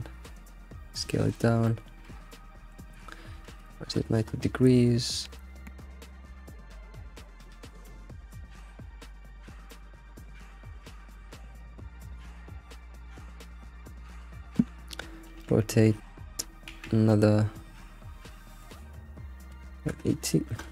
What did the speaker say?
Scale it down. Or is it 90 degrees? Rotate another 80.